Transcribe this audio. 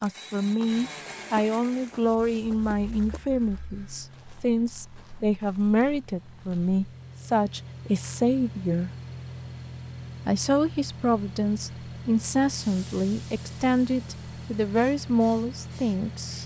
As for me, I only glory in my infirmities, since they have merited for me such a Saviour. I saw His providence incessantly extended to the very smallest things.